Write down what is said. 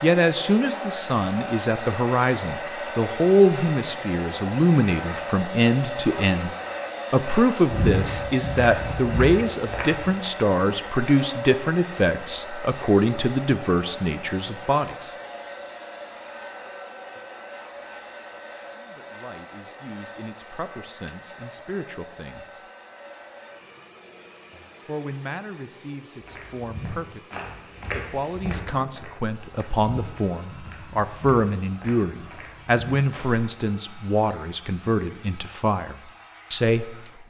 Yet as soon as the sun is at the horizon, the whole hemisphere is illuminated from end to end. A proof of this is that the rays of different stars produce different effects according to the diverse natures of bodies. Light is used in its proper sense in spiritual things. For when matter receives its form perfectly, the qualities consequent upon the form are firm and enduring, as when, for instance, water is converted into fire. Say,